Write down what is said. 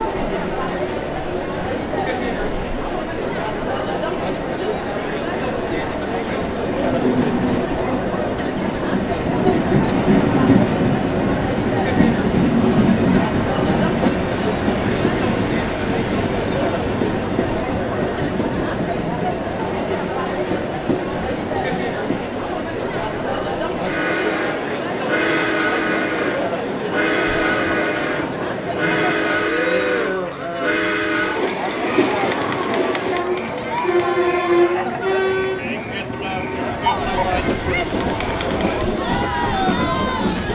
(no speech)